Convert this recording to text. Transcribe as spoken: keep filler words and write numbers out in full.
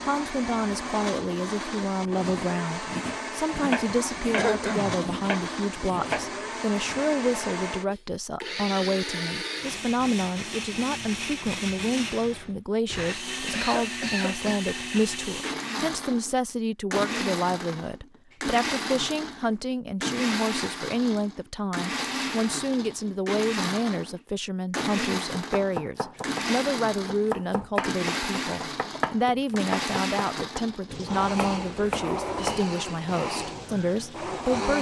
Hans went on as quietly as if he were on level ground. Sometimes he disappeared altogether behind the huge blocks. Then a shrill whistle would direct us on our way to him. This phenomenon, which is not infrequent when the wind blows from the glaciers, is called in Icelandic mistur, hence the necessity to work for their livelihood. But after fishing, hunting, and shooting horses for any length of time, one soon gets into the ways and manners of fishermen, hunters, and farriers, and other rather rude and uncultivated people. And that evening I found out that temperance was not among the virtues that distinguished my host. Islanders, though